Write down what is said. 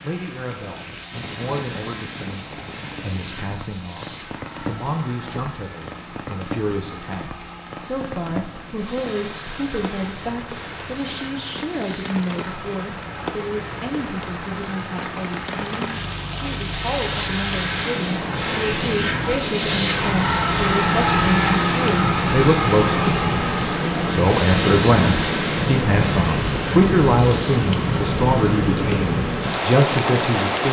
Lady Arabelle was more than ever disdainful and was passing on. The mongoose jumped at her in a furious attack. So far, her horror is tempered by the fact that she is sure I didn't know before that it was anything to do with my past life, and she was appalled at the number of children who were too scarcely to understand there were such things in school. They looked loathsome, so after a glance, he passed on. Quicker Lila seemed, the stronger he became, just as if he were